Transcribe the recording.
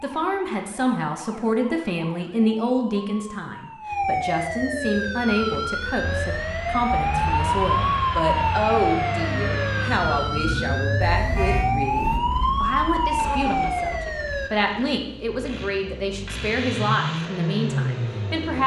The farm had somehow supported the family in the old deacon's time, but Justin seemed unable to coax a competence from the soil. But oh dear, how I wish I were back with Rick. Violent dispute on the subject, but at length it was agreed that they should spare his life in the meantime, and perhaps